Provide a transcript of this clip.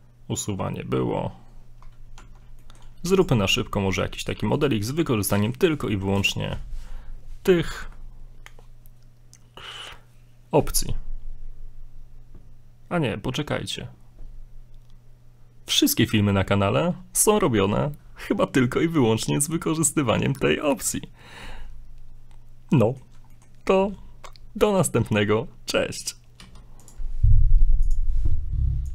Usuwanie było. Zróbmy na szybko może jakiś taki modelik z wykorzystaniem tylko i wyłącznie tych opcji. A nie, poczekajcie. Wszystkie filmy na kanale są robione chyba tylko i wyłącznie z wykorzystywaniem tej opcji. No, to do następnego. Cześć!